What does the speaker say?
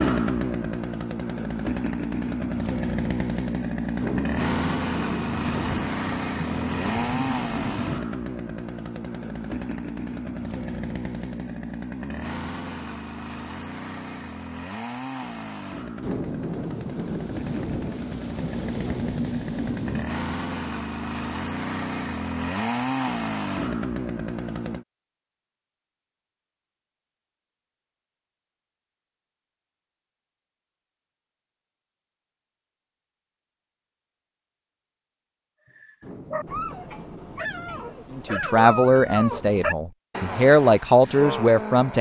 To traveler and stay at home. Hair like halters where from to